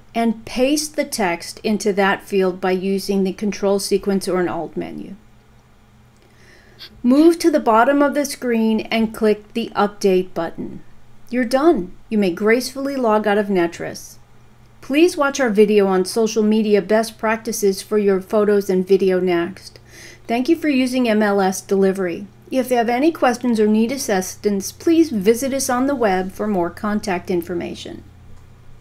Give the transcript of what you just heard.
and paste the text into that field by using the Control sequence or an Alt menu. Move to the bottom of the screen and click the Update button. You're done. You may gracefully log out of Netris. Please watch our video on social media best practices for your photos and video next. Thank you for using MLS Delivery. If you have any questions or need assistance, please visit us on the web for more contact information.